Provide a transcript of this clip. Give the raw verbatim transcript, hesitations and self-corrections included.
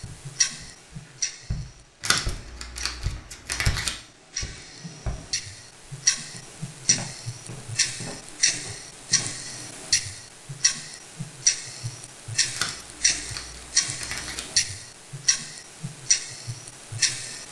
(no speech)